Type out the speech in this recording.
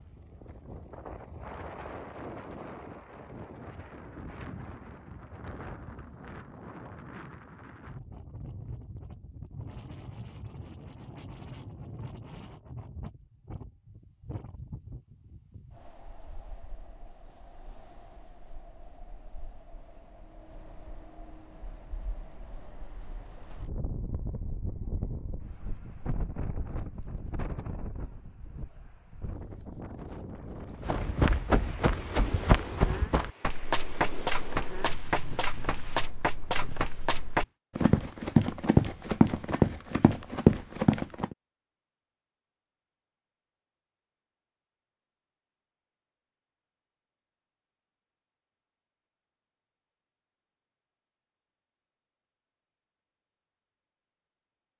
(no speech)